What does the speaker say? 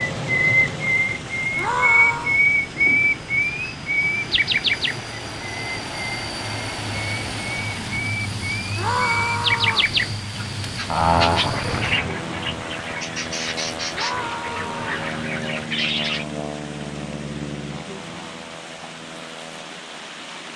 (no speech)